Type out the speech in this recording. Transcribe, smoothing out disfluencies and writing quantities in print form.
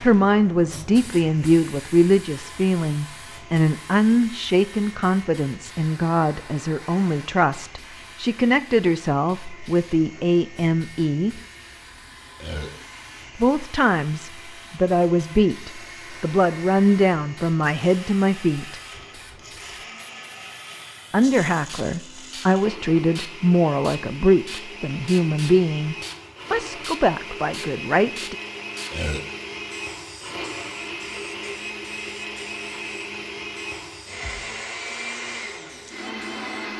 Her mind was deeply imbued with religious feeling and an unshaken confidence in God as her only trust. She connected herself with the AME. Both times that I was beat, the blood run down from my head to my feet. Under Hackler, I was treated more like a brute than a human being. Must go back by good right.